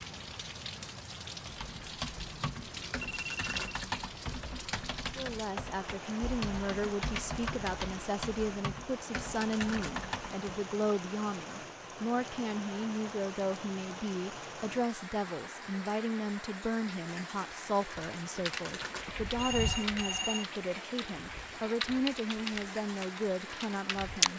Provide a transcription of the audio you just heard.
Less after committing the murder would he speak about the necessity of an eclipse of sun and moon, and of the globe yawning, nor can he, Negro though he may be, address devils, inviting them to burn him in hot sulphur, and so forth. The daughters whom he has benefited hate him, a returner to whom he has done no good cannot love him.